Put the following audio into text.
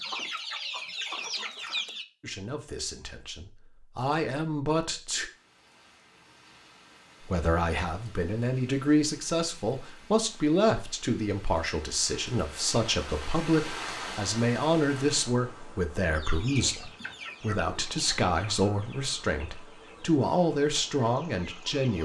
Of this intention, I am but whether I have been in any degree successful must be left to the impartial decision of such of the public as may honor this work with their perusal, without disguise or restraint, to all their strong and genuine